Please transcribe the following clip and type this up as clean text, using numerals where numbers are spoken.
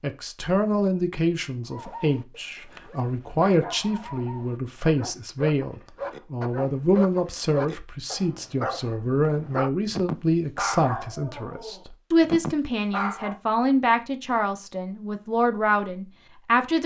External indications of age are required chiefly where the face is veiled, or where the woman observed precedes the observer and may reasonably excite his interest. With his companions had fallen back to Charleston with Lord Rawdon after the